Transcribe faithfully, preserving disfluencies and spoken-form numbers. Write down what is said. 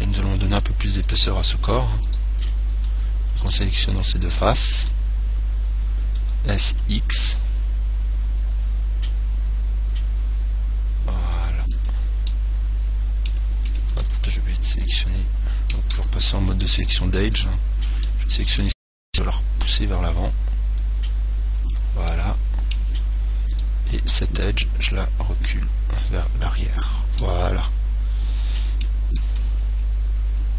Et nous allons donner un peu plus d'épaisseur à ce corps. Donc en sélectionnant ces deux faces, S X. Voilà. Hop, je vais sélectionner. Donc pour passer en mode de sélection d'Edge, je vais sélectionner ici, je vais la repousser vers l'avant. Voilà. Et cette edge, je la recule vers l'arrière. Voilà.